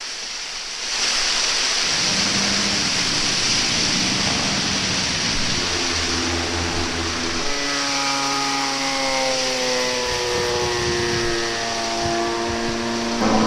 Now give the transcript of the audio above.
(no speech)